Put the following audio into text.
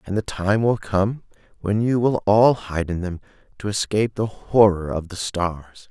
And the time will come when you will all hide in them to escape the horror of the stars.